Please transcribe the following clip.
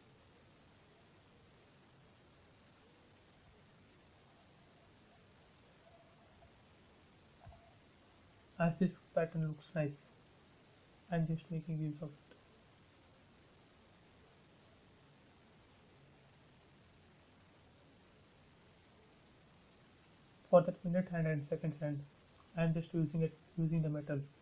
As this pattern looks nice, I'm just making use of it. For that minute hand and seconds hand, I'm just using the metal